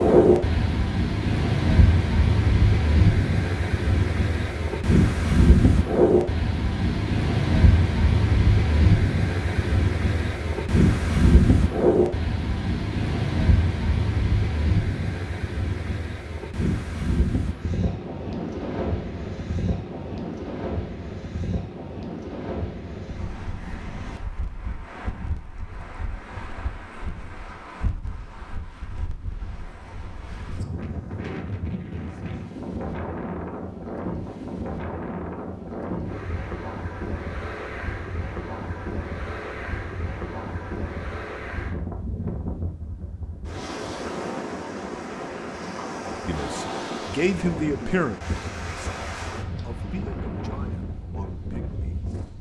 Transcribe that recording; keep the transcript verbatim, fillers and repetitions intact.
Gave him the appearance of being a giant among pygmies.